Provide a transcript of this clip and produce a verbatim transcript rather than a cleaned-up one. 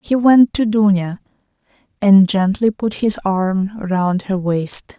He went to Dunya and gently put his arm around her waist.